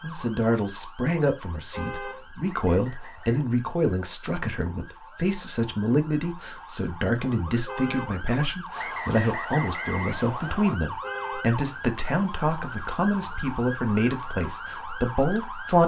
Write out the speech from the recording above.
Elsa Dartle sprang up from her seat, recoiled, and in recoiling struck at her with a face of such malignity, so darkened and disfigured by passion, that I had almost thrown myself between them. And is it the town talk of the commonest people of her native place, the bold, flaunting